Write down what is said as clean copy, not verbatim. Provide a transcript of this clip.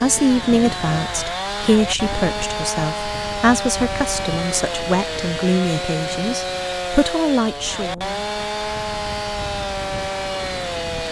As the evening advanced, here she perched herself, as was her custom on such wet and gloomy occasions, put on a light shawl,